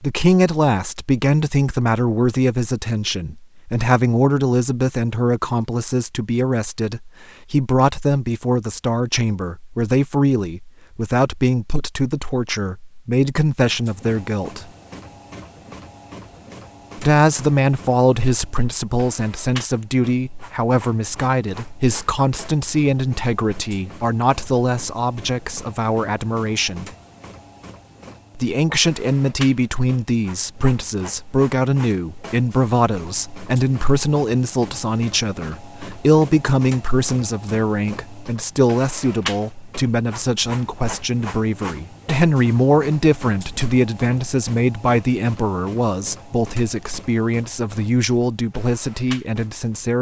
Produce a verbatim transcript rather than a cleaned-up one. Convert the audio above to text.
The king at last began to think the matter worthy of his attention, and having ordered Elizabeth and her accomplices to be arrested, he brought them before the Star Chamber, where they freely, without being put to the torture, made confession of their guilt. But as the man followed his principles and sense of duty, however misguided, his constancy and integrity are not the less objects of our admiration. The ancient enmity between these princes broke out anew, in bravadoes, and in personal insults on each other, ill becoming persons of their rank, and still less suitable to men of such unquestioned bravery. Henry, more indifferent to the advances made by the emperor, was, both his experience of the usual duplicity and insincerity